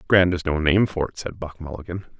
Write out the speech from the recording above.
Grand is no name for it, said Buck Mulligan.